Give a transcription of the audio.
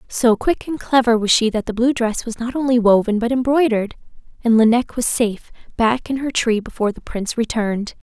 So quick and clever was she that the blue dress was not only woven but embroidered, and Lineik was safe back in her tree before the prince returned.